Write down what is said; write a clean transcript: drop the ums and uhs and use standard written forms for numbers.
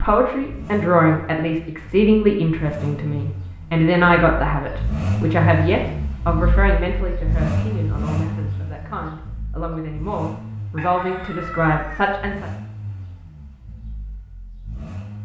Poetry and drawing at least exceedingly interesting to me, and then I got the habit, which I have yet, of referring mentally to her opinion on all matters of that kind, along with any more, resolving to describe such and such